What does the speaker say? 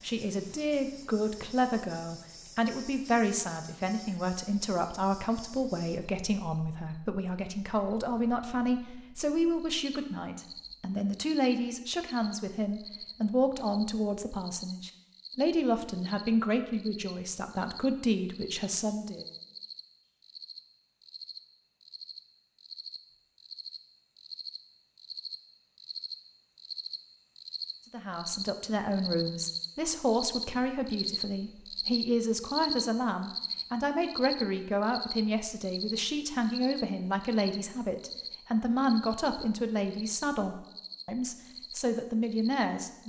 She is a dear, good, clever girl, and it would be very sad if anything were to interrupt our comfortable way of getting on with her. But we are getting cold, are we not, Fanny? So we will wish you good night." And then the two ladies shook hands with him and walked on towards the parsonage. Lady Lufton had been greatly rejoiced at that good deed which her son did. To the house and up to their own rooms. This horse would carry her beautifully. He is as quiet as a lamb, and I made Gregory go out with him yesterday with a sheet hanging over him like a lady's habit, and the man got up into a lady's saddle, so that the millionaires